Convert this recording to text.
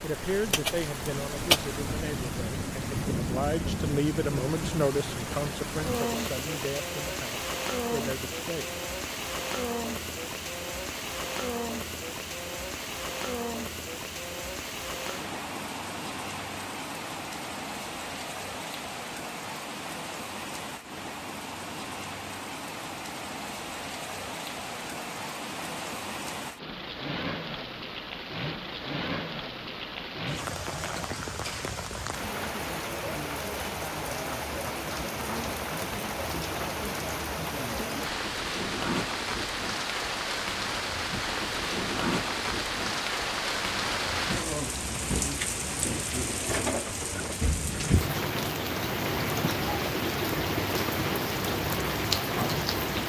It appeared that they had been on a visit in the neighborhood and had been obliged to leave at a moment's notice in consequence of a sudden death in the house where they would stay.